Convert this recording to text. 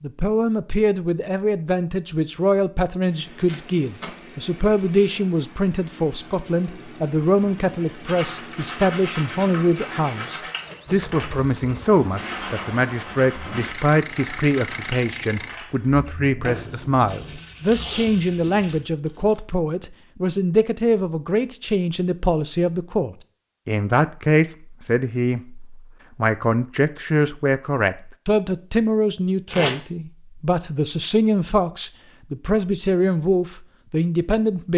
The poem appeared with every advantage which royal patronage could give. A superb edition was printed for Scotland at the Roman Catholic press established in Holyrood House. This was promising so much that the magistrate, despite his preoccupation, could not repress a smile. This change in the language of the court poet was indicative of a great change in the policy of the court. "In that case," said he, "my conjectures were correct," observed a timorous neutrality. But the Socinian fox, the Presbyterian wolf, the Independent